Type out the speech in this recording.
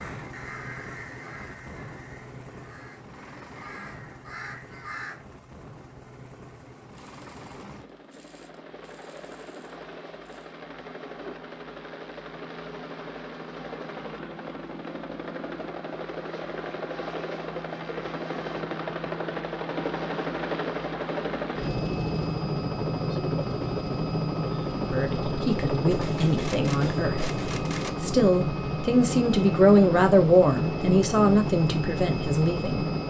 He could whip anything on Earth. Still, things seemed to be growing rather warm, and he saw nothing to prevent his leaving.